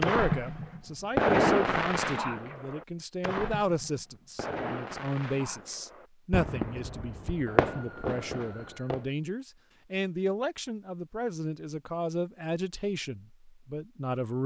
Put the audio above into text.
America, society is so constituted that it can stand without assistance on its own basis. Nothing is to be feared from the pressure of external dangers, and the election of the president is a cause of agitation, but not of